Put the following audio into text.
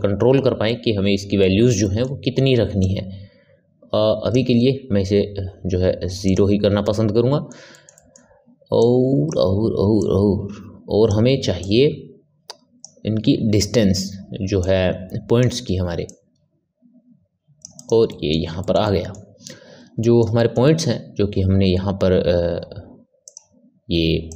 Control कर पाएँ कि हमें इसकी वैल्यूज़ जो हैं वो कितनी रखनी है। अभी के लिए मैं इसे जो है 0 ही करना पसंद करूँगा। और हमें चाहिए इनकी डिस्टेंस जो है पॉइंट्स की हमारे, और ये यहाँ पर आ गया। जो हमारे पॉइंट्स हैं जो कि हमने यहाँ पर ये